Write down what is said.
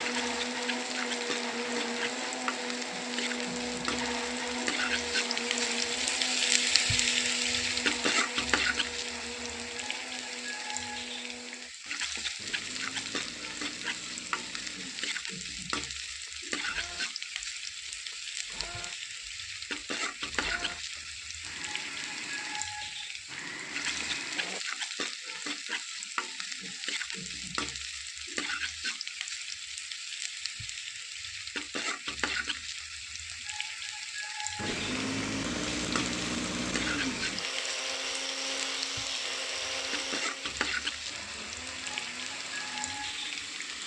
(no speech)